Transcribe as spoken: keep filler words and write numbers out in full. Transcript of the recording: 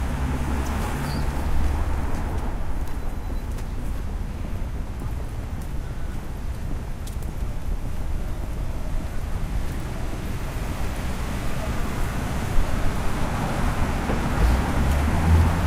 (no speech)